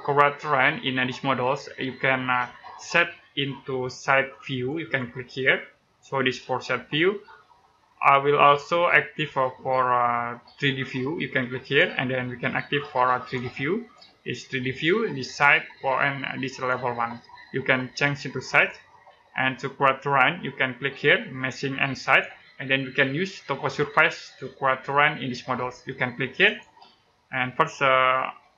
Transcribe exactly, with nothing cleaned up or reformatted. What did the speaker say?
correct trend in these models, you can uh, set into side view. You can click here. So this for side view. I will also active for, for uh, three D view. You can click here, and then we can active for a three D view. It's three D view, this side for and this level one. You can change into side, and to create terrain, you can click here, meshing and side, and then you can use topo surface to create terrain in these models. You can click here, and first uh,